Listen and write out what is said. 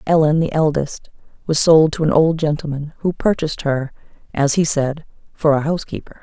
Ellen, the eldest, was sold to an old gentleman who purchased her, as he said, for a housekeeper.